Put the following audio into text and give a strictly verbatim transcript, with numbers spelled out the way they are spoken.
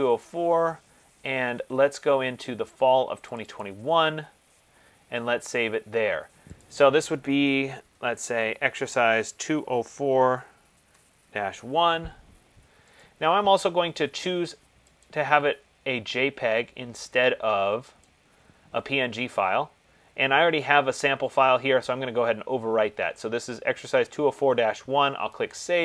oh four, and let's go into the fall of twenty twenty-one, and let's save it there. So this would be, let's say, exercise two oh four dash one. Now I'm also going to choose to have it a JPEG instead of a P N G file. And I already have a sample file here, so I'm going to go ahead and overwrite that. So this is exercise two oh four dash one. I'll click save.